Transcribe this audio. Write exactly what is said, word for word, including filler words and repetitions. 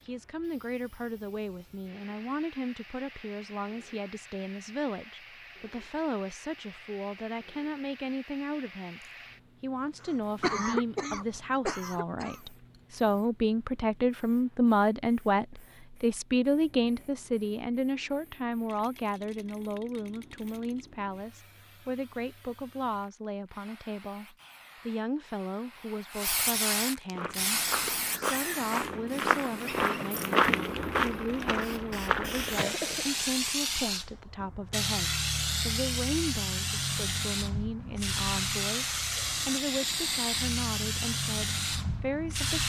He has come the greater part of the way with me, and I wanted him to put up here as long as he had to stay in this village. But the fellow is such a fool that I cannot make anything out of him. He wants to know if the beam of this house is all right. So, being protected from the mud and wet, they speedily gained the city, and in a short time were all gathered in the low room of Tourmaline's palace, where the great book of laws lay upon a table. The young fellow, who was both clever and handsome, started off whithersoever fate might lead him. Her blue hair was elaborately dressed, and came to a point at the top of the head. Of the rainbow, whispered Tourmaline in an awed voice, and the witch beside her nodded and said, "Fairies of the